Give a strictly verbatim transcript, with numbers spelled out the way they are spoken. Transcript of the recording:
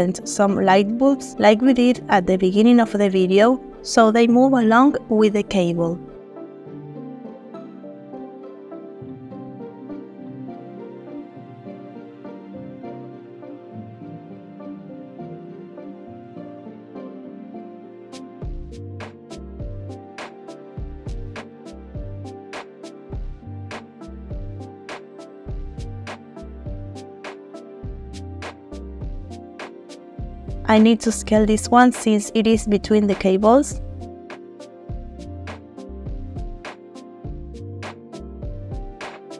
and some light bulbs like we did at the beginning of the video, so they move along with the cable. I need to scale this one since it is between the cables.